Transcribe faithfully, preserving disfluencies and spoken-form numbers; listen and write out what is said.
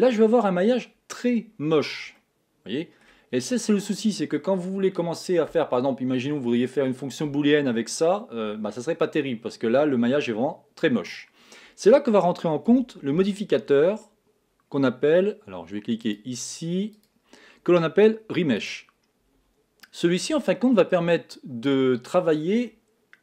Là, je vais avoir un maillage très moche. Vous voyez? Et ça, c'est le souci, c'est que quand vous voulez commencer à faire, par exemple, imaginons vous voudriez faire une fonction booléenne avec ça, euh, bah, ça serait pas terrible, parce que là, le maillage est vraiment très moche. C'est là que va rentrer en compte le modificateur qu'on appelle, alors je vais cliquer ici, que l'on appelle remesh. Celui-ci, en fin de compte, va permettre de travailler